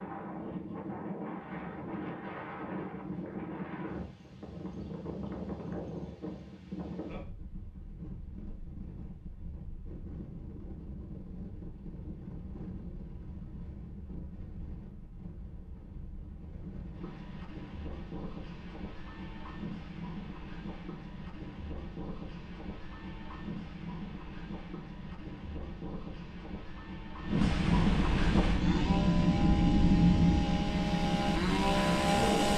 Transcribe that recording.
(no speech)